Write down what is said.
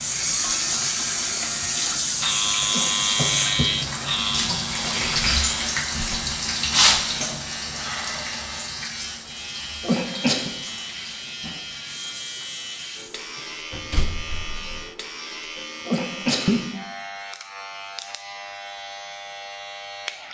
(no speech)